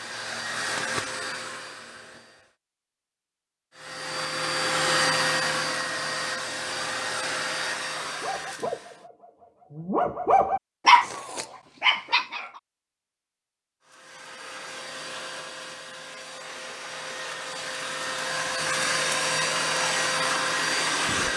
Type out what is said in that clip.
(no speech)